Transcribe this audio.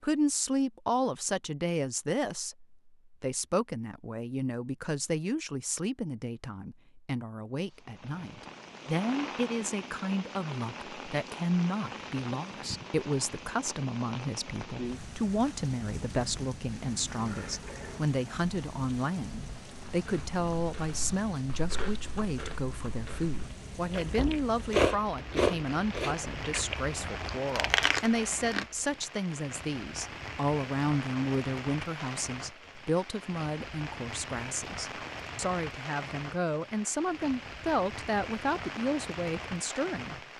Couldn't sleep all of such a day as this. They spoke in that way, you know, because they usually sleep in the daytime and are awake at night. Then it is a kind of luck that cannot be lost. It was the custom among his people to want to marry the best-looking and strongest. When they hunted on land, they could tell by smelling just which way to go for their food. What had been a lovely frolic became an unpleasant, disgraceful quarrel, and they said such things as these. All around them were their winter houses, built of mud and coarse grasses. Sorry to have them go, and some of them felt that without the eels awake and stirring,